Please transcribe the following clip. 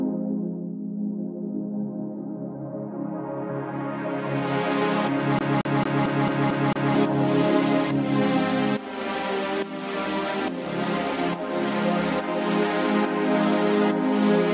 (no speech)